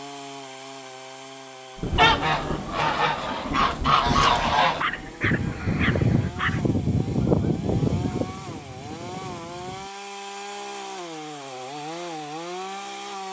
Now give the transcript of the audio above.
(no speech)